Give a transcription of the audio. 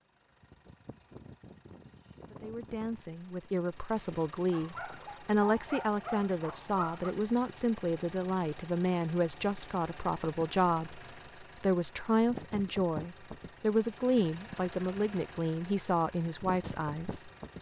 But they were dancing with irrepressible glee, and Alexei Alexandrovitch saw that it was not simply the delight of a man who has just got a profitable job. There was triumph and joy. There was a gleam like the malignant gleam he saw in his wife's eyes.